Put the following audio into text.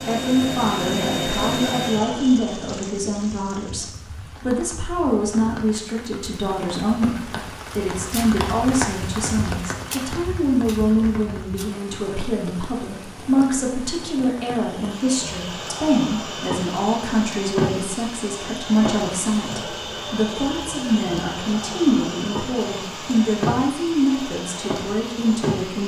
Every father had a power of life and death over his own daughters. But this power was not restricted to daughters only. It extended also to sons. The time when the Roman women began to appear in public marks a particular era in history. Spain, as in all countries where the sex is kept much out of sight, the thoughts of men are continually employed in devising methods to break into the